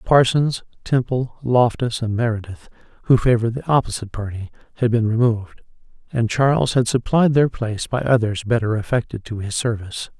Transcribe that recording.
Parsons, Temple, Loftus, and Meredith, who favored the opposite party, had been removed, and Charles had supplied their place by others better affected to his service.